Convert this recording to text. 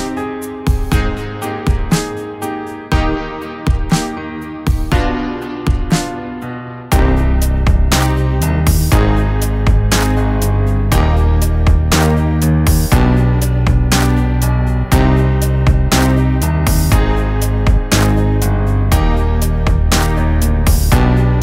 (no speech)